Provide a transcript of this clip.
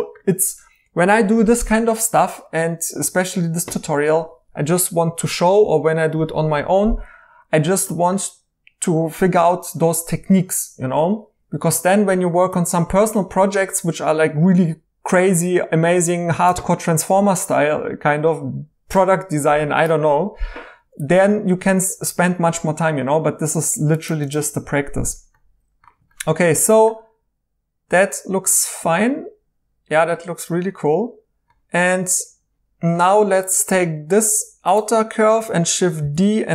It's when I do this kind of stuff, and especially this tutorial, I just want to show, or when I do it on my own, I just want to figure out those techniques, you know, because then when you work on some personal projects, which are like really crazy, amazing, hardcore transformer style kind of product design, I don't know, then you can spend much more time, you know, but this is literally just the practice. Okay, so that looks fine. Yeah, that looks really cool. And now let's take this outer curve and Shift D and